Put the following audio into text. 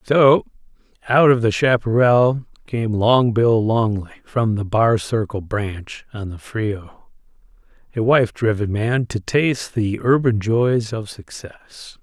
So, out of the chaparral came Long Bill Longley from the Bar Circle branch on the Frio, a wife-driven man to taste the urban joys of success.